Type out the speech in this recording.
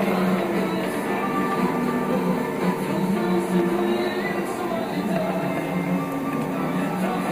(no speech)